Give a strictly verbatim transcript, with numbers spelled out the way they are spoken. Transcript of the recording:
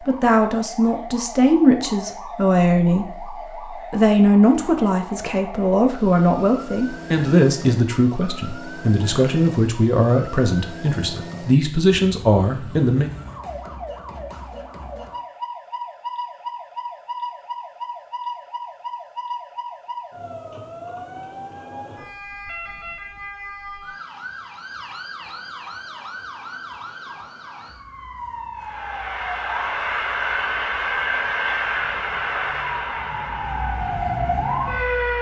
But thou dost not disdain riches, O Ione. They know not what life is capable of who are not wealthy. And this is the true question, in the discussion of which we are at present interested. These positions are in the making.